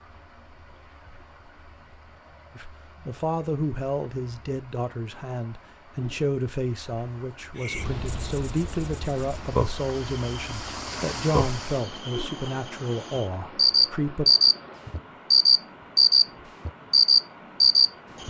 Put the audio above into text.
The father who held his dead daughter's hand and showed a face on which was printed so deeply the terror of a soul's emotion that John felt a supernatural awe creep